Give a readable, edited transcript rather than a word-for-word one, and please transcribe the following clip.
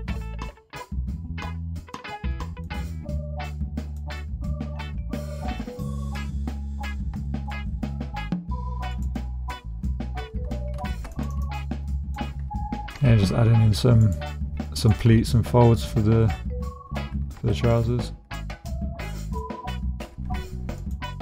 And just adding in some pleats and folds for the trousers.